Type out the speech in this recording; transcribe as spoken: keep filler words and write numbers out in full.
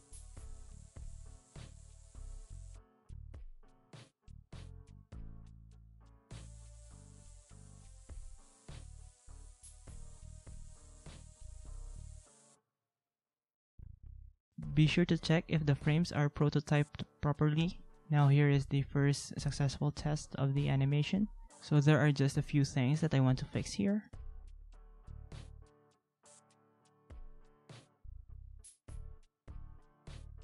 Be sure to check if the frames are prototyped properly. Now here is the first successful test of the animation. So there are just a few things that I want to fix here.